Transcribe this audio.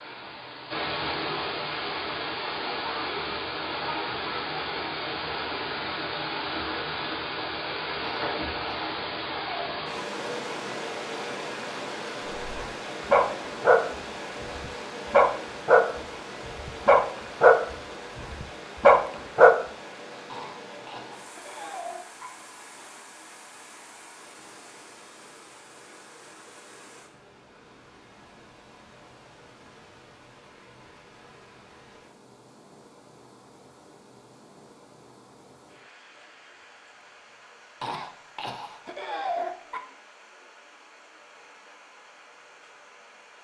(no speech)